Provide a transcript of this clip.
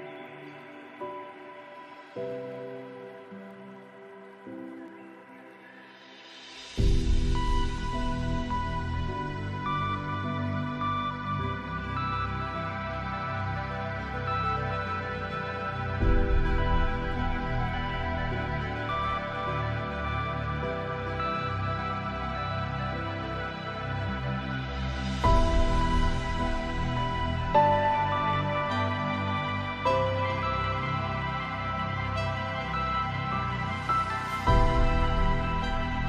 (no speech)